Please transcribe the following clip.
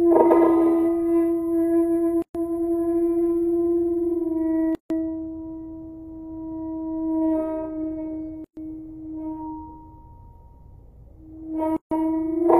(no speech)